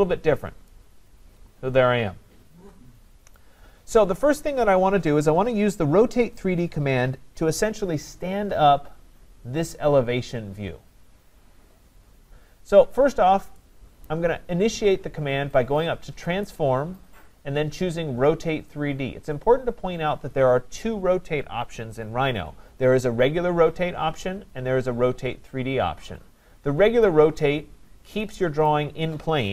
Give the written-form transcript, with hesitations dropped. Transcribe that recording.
little bit different. So there I am. So the first thing that I want to do is I want to use the rotate 3D command to essentially stand up this elevation view. So first off, I'm going to initiate the command by going up to Transform and then choosing Rotate 3D. It's important to point out that there are two rotate options in Rhino. There is a regular rotate option and there is a rotate 3D option. The regular rotate keeps your drawing in plane.